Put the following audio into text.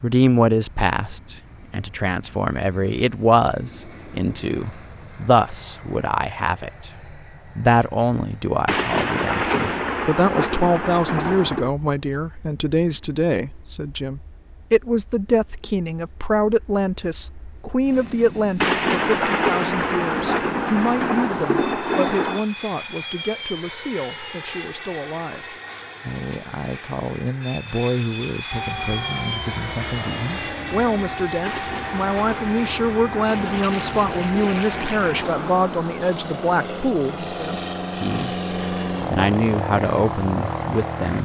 redeem what is past, and to transform every "it was" into "thus would I have it." That only do I call redemption. But that was 12,000 years ago, my dear, and today's today, said Jim. It was the death keening of proud Atlantis, queen of the Atlantic for 50,000 years. He might lead them, but his one thought was to get to Lucille if she were still alive. May I call in that boy who is taking poison and give him something to eat? Well, Mr. Dent, my wife and me sure were glad to be on the spot when you and Miss Parrish got bogged on the edge of the Black Pool, he said. Keys. And I knew how to open with them